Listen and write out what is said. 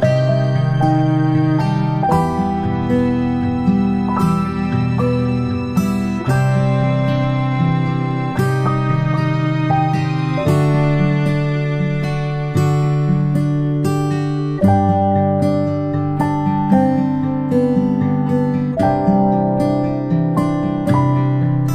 (no speech)